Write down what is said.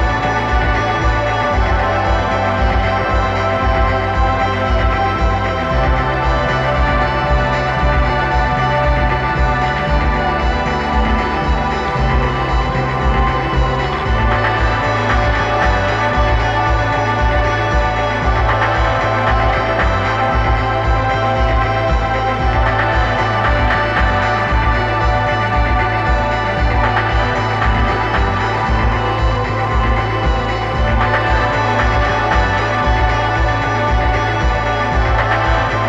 (no speech)